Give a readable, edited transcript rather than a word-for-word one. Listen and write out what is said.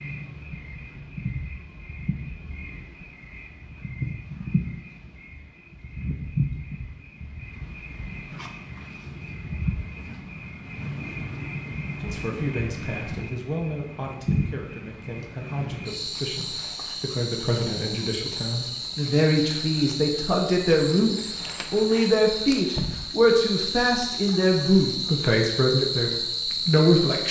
For a few days past, and his well-known oddity of character make him an object of suspicion, declared the president in Judicial Town. The very trees they tugged at their roots, only their feet were too fast in their boots. The face, President, there's no reflection.